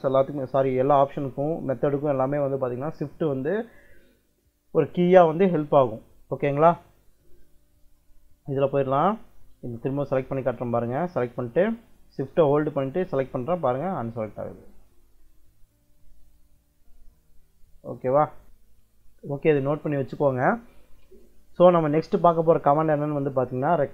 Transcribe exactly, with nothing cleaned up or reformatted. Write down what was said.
எல்லாத்துக்குமே சாரி எல்லா ஆப்ஷனுக்கும் மெத்தடுக்கும் எல்லாமே வந்து பார்த்திங்கன்னா ஷிஃப்ட் வந்து ஒரு கீயாக வந்து ஹெல்ப் ஆகும். ஓகேங்களா, இதில் போயிடலாம். இது திரும்ப செலக்ட் பண்ணி காட்டுறேன் பாருங்கள். செலக்ட் பண்ணிட்டு ஷிஃப்ட்டை ஹோல்டு பண்ணிவிட்டு செலக்ட் பண்ணுறேன் பாருங்கள், அன்செலக்ட் ஆகுது. ஓகேவா, ஓகே, இது நோட் பண்ணி வச்சுக்கோங்க. ஸோ நம்ம நெக்ஸ்ட்டு பார்க்க போகிற கமாண்ட் என்னென்னு வந்து பார்த்திங்கன்னா